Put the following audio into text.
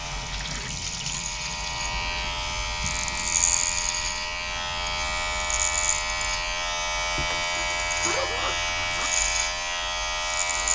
(no speech)